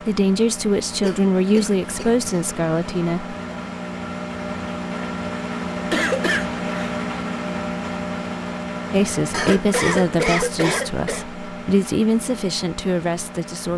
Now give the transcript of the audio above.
The dangers to which children were usually exposed in Scarlatina. Cases, Apis is of the best use to us. It is even sufficient to arrest the disorder.